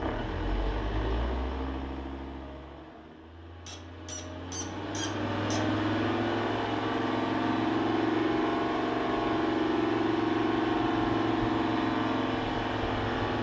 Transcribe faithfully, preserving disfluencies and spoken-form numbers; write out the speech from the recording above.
(no speech)